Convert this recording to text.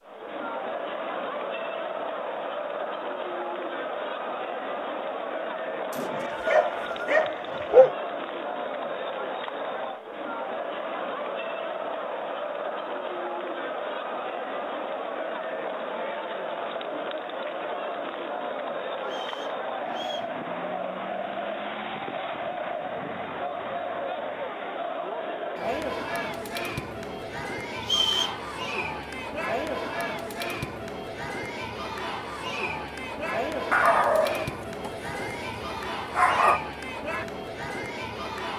(no speech)